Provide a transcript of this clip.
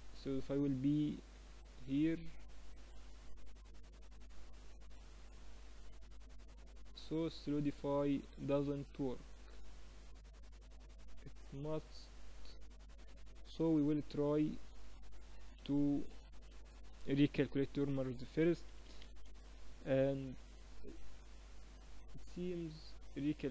So if I will be here, so Solidify doesn't work. It must. So we will try to recalculate terminals first, and it seems recalculate